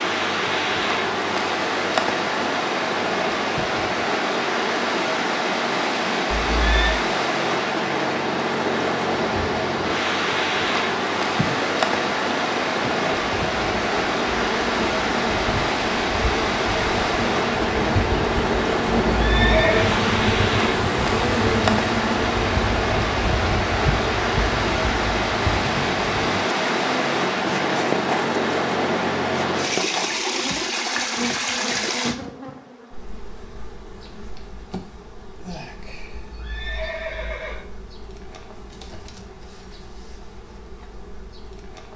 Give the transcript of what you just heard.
(no speech)